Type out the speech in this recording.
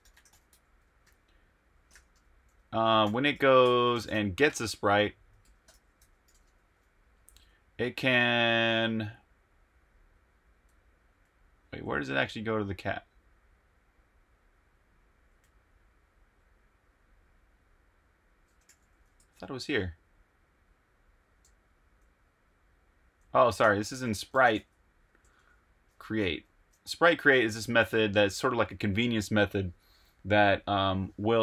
when it goes and gets a sprite, it can... Wait, where does it actually go to the cat? I thought it was here. Oh, sorry, this is in Sprite Create. Sprite Create is this method that's sort of like a convenience method that will